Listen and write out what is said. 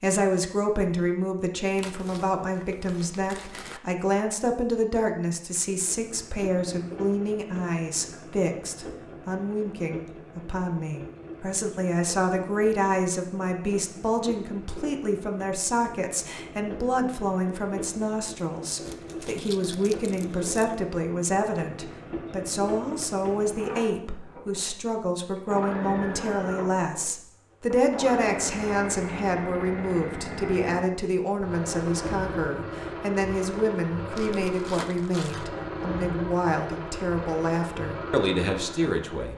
As I was groping to remove the chain from about my victim's neck, I glanced up into the darkness to see 6 pairs of gleaming eyes fixed, unwinking, upon me. Presently I saw the great eyes of my beast bulging completely from their sockets and blood flowing from its nostrils. That he was weakening perceptibly was evident, but so also was the ape, whose struggles were growing momentarily less. The dead Jedak's hands and head were removed to be added to the ornaments of his conqueror, and then his women cremated what remained, amid wild and terrible laughter. Early to have steerage way.